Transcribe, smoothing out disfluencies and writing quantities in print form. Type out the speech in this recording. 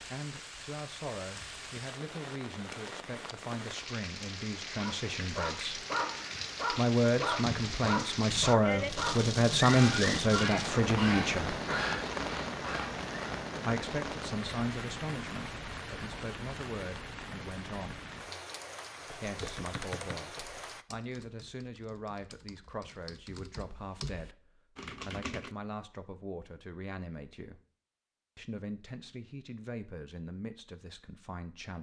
And, to our sorrow, we had little reason to expect to find a spring in these transition beds. My words, my complaints, my sorrow would have had some influence over that frigid nature. I expected some signs of astonishment, but he spoke not a word and went on. Yes, my poor boy. I knew that as soon as you arrived at these crossroads you would drop half dead, and I kept my last drop of water to reanimate you. Of intensely heated vapours in the midst of this confined channel.